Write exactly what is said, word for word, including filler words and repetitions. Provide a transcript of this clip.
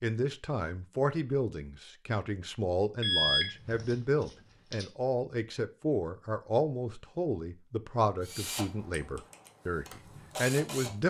In this time, forty buildings, counting small and large, have been built, and all except four are almost wholly the product of student labor. And it was